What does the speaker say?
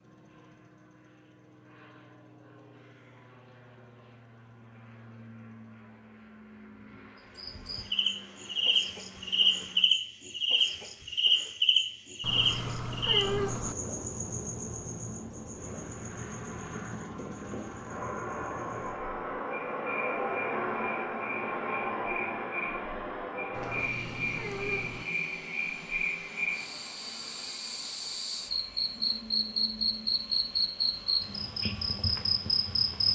(no speech)